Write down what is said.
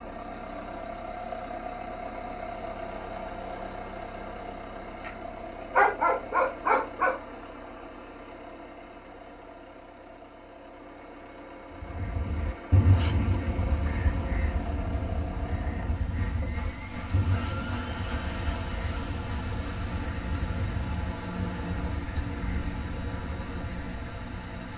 (no speech)